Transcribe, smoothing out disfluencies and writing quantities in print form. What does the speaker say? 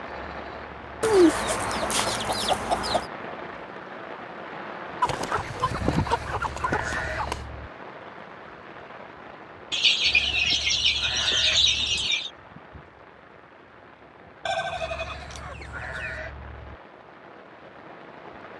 (no speech)